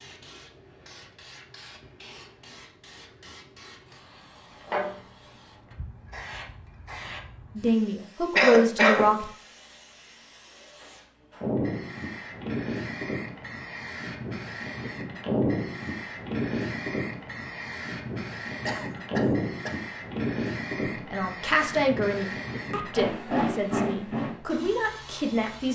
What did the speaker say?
Ding! Hook rose to the rock. And I'll cast anchor and... Captain, said Smee, could we not kidnap these